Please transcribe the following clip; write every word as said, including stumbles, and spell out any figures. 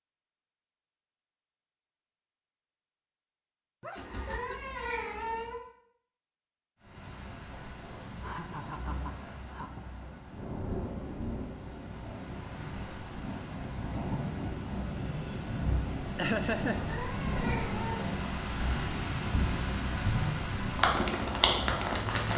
(no speech)